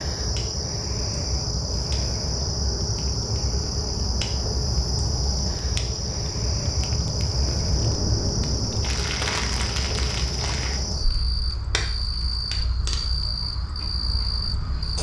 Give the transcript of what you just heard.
(no speech)